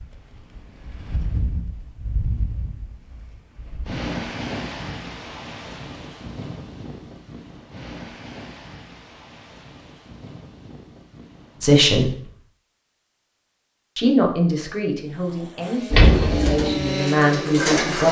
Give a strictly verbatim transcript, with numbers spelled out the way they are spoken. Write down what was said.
Position. She's not indiscreet in holding any sort of conversation with a man who is also